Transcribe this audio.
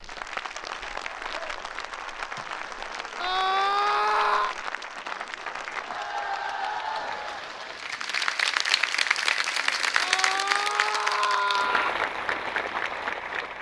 (no speech)